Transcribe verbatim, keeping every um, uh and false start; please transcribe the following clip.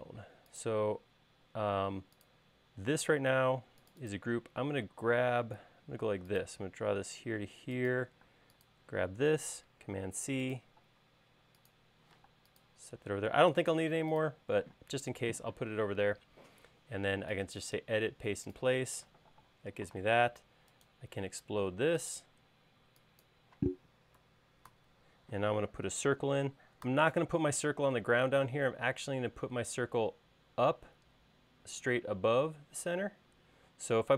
So um, this right now is a group. I'm going to grab, I'm going to go like this. I'm going to draw this here to here, grab this, Command C, set that over there. I don't think I'll need it anymore, but just in case, I'll put it over there. And then I can just say edit, paste in place. That gives me that. I can explode this. And now I'm going to put a circle in. I'm not going to put my circle on the ground down here. I'm actually going to put my circle up straight above the center. So if I